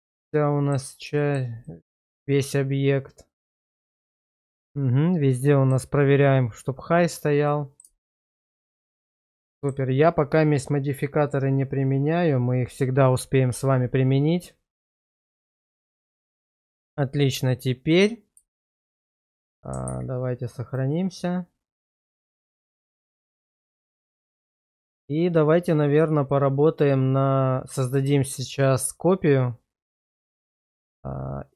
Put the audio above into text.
Це у нас ще весь объект. Угу, везде у нас проверяем, чтобы high стоял. Супер. Я пока модификаторы не применяю. Мы их всегда успеем с вами применить. Отлично. Теперь давайте сохранимся. И давайте, наверное, поработаем создадим сейчас копию.